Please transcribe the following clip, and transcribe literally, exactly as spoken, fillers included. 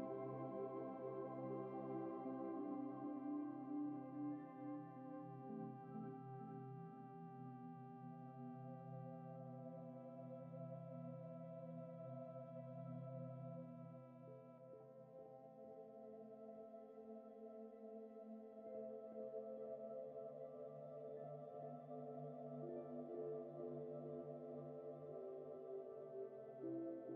(no speech)